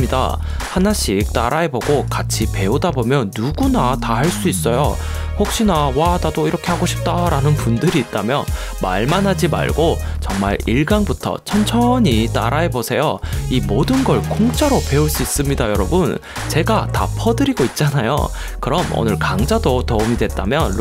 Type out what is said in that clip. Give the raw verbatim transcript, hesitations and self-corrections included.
있습니다. 하나씩 따라해보고 같이 배우다 보면 누구나 다 할 수 있어요. 혹시나 와 나도 이렇게 하고 싶다 라는 분들이 있다면 말만 하지 말고 정말 일 강부터 천천히 따라해보세요. 이 모든 걸 공짜로 배울 수 있습니다. 여러분, 제가 다 퍼드리고 있잖아요. 그럼 오늘 강좌도 도움이 됐다면